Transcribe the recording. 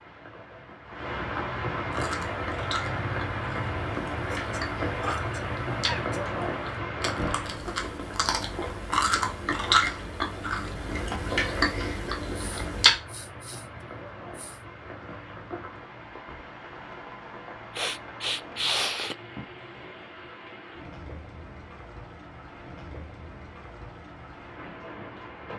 (no speech)